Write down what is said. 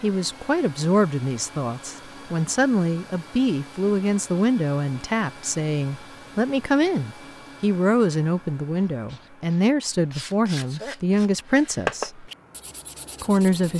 He was quite absorbed in these thoughts when suddenly a bee flew against the window and tapped, saying, "Let me come in." He rose and opened the window, and there stood before him the youngest princess. Corners of his